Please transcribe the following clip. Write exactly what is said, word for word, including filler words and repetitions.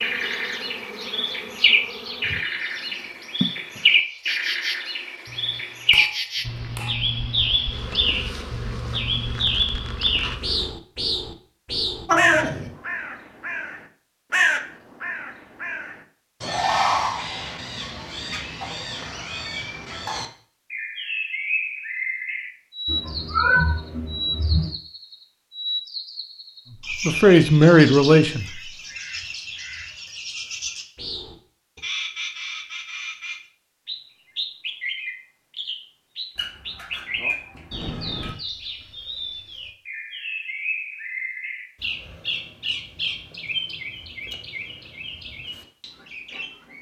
The phrase married relation.